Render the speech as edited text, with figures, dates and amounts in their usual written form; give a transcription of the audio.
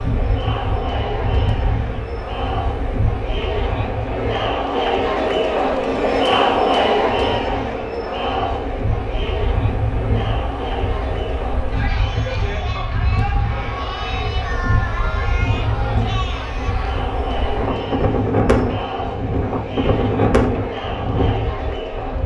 (no speech)